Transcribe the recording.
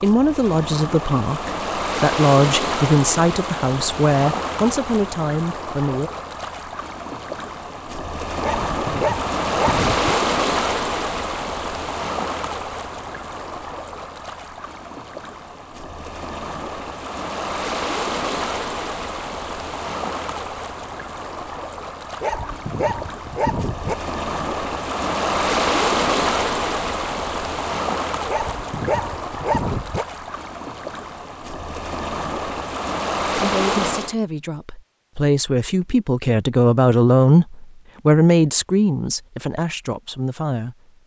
In one of the lodges of the park, that lodge within sight of the house where, once upon a time, when the Mr. Turveydrop, place where few people care to go about alone, where a maid screams if an ash drops from the fire,